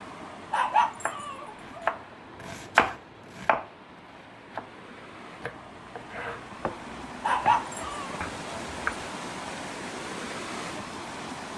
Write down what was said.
(no speech)